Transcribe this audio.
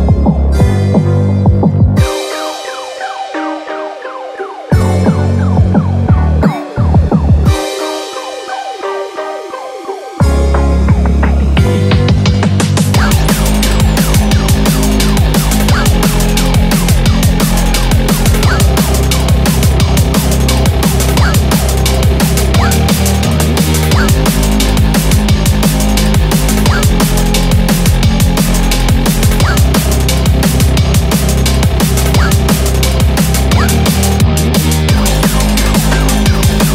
(no speech)